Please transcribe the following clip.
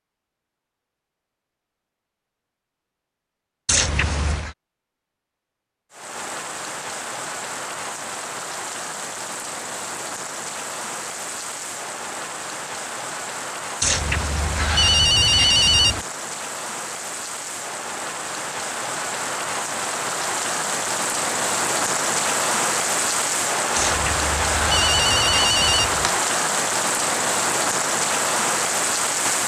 (no speech)